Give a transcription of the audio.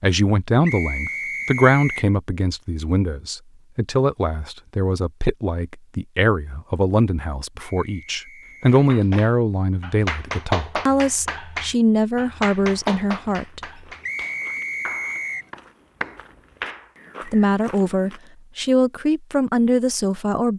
As you went down the length, the ground came up against these windows, until at last there was a pit-like the area of a London house before each, and only a narrow line of daylight at the top. Alice, she never harbors in her heart. The matter over, she will creep from under the sofa or